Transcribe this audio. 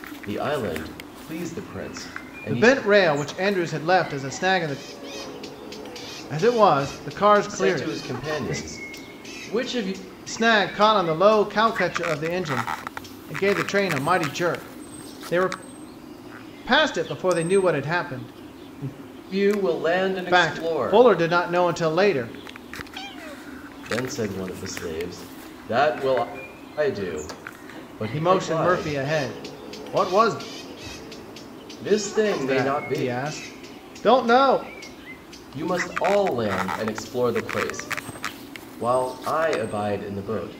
The island pleased the prince. The bent rail, which Andrews had left as a snag in the... As it was, the cars cleared it. To his companions, which of you... Snag caught on the low cowcatcher of the engine and gave the train a mighty jerk. They were past it before they knew what had happened. Few will land and explore. Fuller did not know until later. Then said one of the slaves, "That will I do." But he motioned Murphy ahead. "What was this thing may not be?" he asked. "Don't know." "You must all land and explore the place, while I abide in the boat."